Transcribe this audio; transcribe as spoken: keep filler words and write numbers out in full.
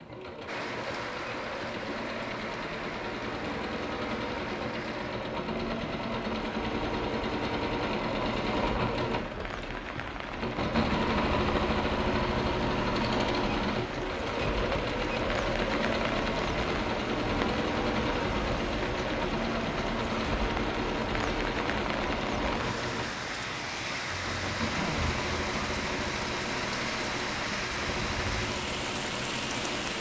(no speech)